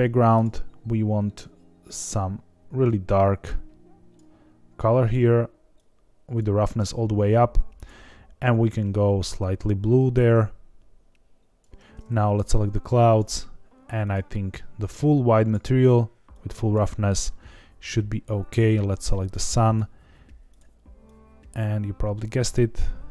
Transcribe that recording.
Background, we want some really dark color here with the roughness all the way up, and we can go slightly blue there. Now let's select the clouds, and I think the full white material with full roughness should be okay. Let's select the sun, and you probably guessed it,